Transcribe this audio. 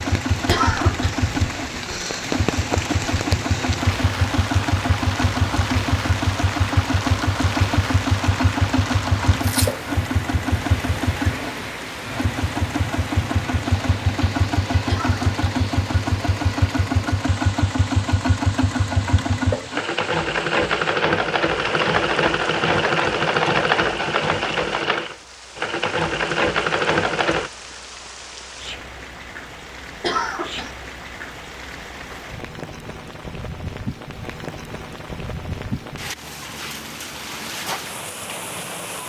(no speech)